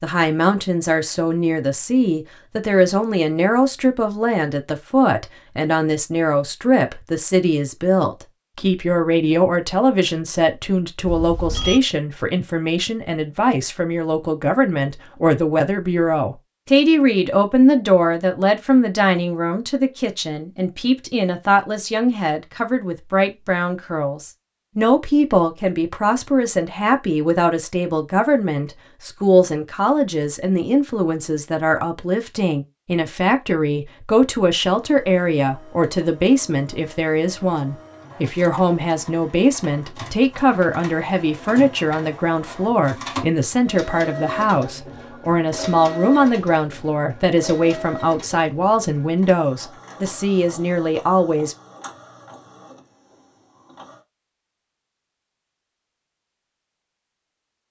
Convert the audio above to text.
The high mountains are so near the sea that there is only a narrow strip of land at the foot, and on this narrow strip the city is built. Keep your radio or television set tuned to a local station for information and advice from your local government or the Weather Bureau. Katie Reed opened the door that led from the dining room to the kitchen and peeped in a thoughtless young head covered with bright brown curls. No people can be prosperous and happy without a stable government, schools and colleges, and the influences that are uplifting. In a factory, go to a shelter area or to the basement if there is one. If your home has no basement, take cover under heavy furniture on the ground floor in the center part of the house, or in a small room on the ground floor that is away from outside walls and windows. The sea is nearly always